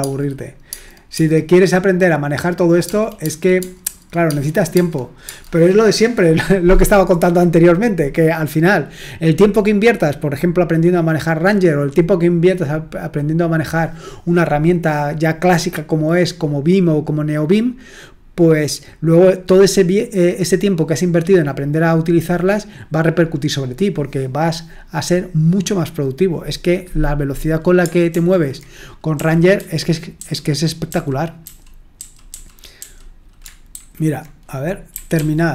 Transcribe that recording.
aburrirte. Si te quieres aprender a manejar todo esto, es que, claro, necesitas tiempo. Pero es lo de siempre, lo que estaba contando anteriormente, que al final, el tiempo que inviertas, por ejemplo, aprendiendo a manejar Ranger, o el tiempo que inviertas aprendiendo a manejar una herramienta ya clásica como BIM o como NeoBIM, pues luego todo ese tiempo que has invertido en aprender a utilizarlas va a repercutir sobre ti, porque vas a ser mucho más productivo. Es que la velocidad con la que te mueves con Ranger es que es espectacular. Mira, a ver, terminar.